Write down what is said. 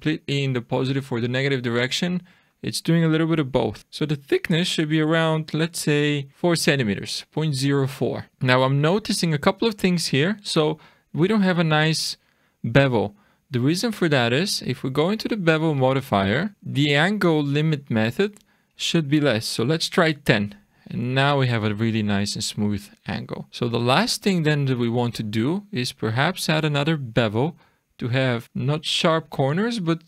completely in the positive or the negative direction. It's doing a little bit of both. So the thickness should be around, let's say, 4 centimeters, 0.04. Now I'm noticing a couple of things here. So we don't have a nice bevel. The reason for that is if we go into the bevel modifier, the angle limit method should be less. So let's try 10. And now we have a really nice and smooth angle. So the last thing then that we want to do is perhaps add another bevel to have not sharp corners, but